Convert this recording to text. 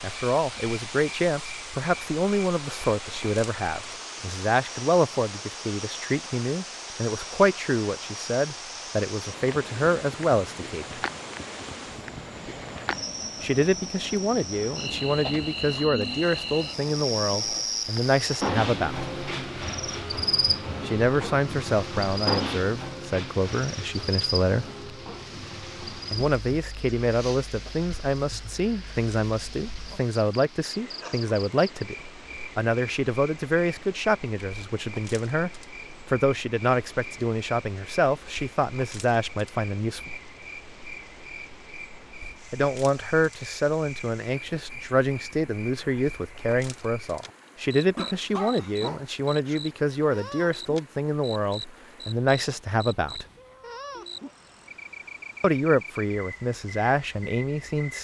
After all, it was a great chance, perhaps the only one of the sort that she would ever have. Mrs. Ashe could well afford to give Katie this treat, he knew, and it was quite true what she said, that it was a favor to her as well as to Katie. She did it because she wanted you, and she wanted you because you are the dearest old thing in the world, and the nicest to have about. She never signs herself Brown, I observed, said Clover, as she finished the letter. In one of these, Katie made out a list of things I must see, things I must do, things I would like to see, things I would like to do. Another she devoted to various good shopping addresses which had been given her, for though she did not expect to do any shopping herself, she thought Mrs. Ashe might find them useful. I don't want her to settle into an anxious, drudging state and lose her youth with caring for us all. She did it because she wanted you, and she wanted you because you are the dearest old thing in the world, and the nicest to have about. Go to Europe for a year with Mrs. Ashe and Amy seemed